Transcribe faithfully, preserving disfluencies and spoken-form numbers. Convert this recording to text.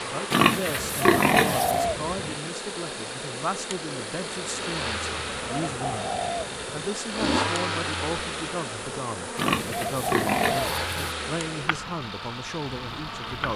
Both possess and outcast pride in mystic letters that have rustled in the Bedford streams, use women. And this is not sworn by the oath of the gods of the garden, that the gods will not know, laying his hand upon the shoulder of each of the gods.